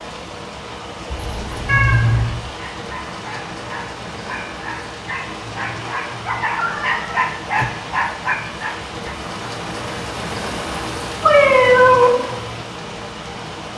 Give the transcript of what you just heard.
(no speech)